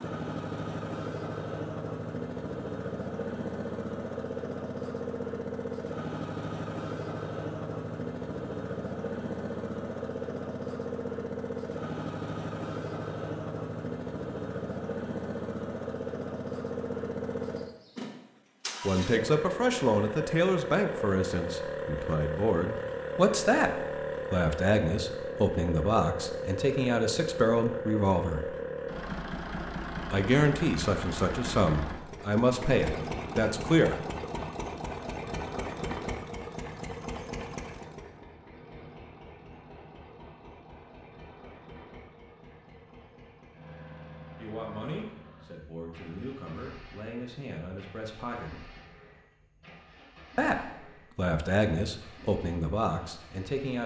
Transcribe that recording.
One takes up a fresh loan at the Taylor's Bank, for instance, replied Board. What's that? Laughed Agnes, opening the box and taking out a 6-barreled revolver. I guarantee such and such a sum. I must pay it. That's clear. You want money? Said Board to the newcomer, laying his hand on his breast pocket. That! Laughed Agnes, opening the box and taking out